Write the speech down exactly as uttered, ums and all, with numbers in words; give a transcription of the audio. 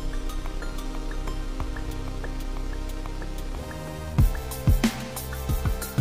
(no speech)